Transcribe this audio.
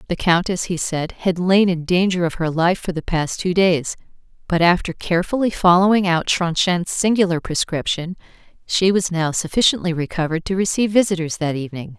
The Countess, he said, had lain in danger of her life for the past 2 days, but after carefully following out Tronchin's singular prescription, she was now sufficiently recovered to receive visitors that evening.